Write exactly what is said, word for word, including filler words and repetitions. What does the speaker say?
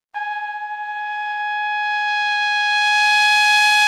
(no speech)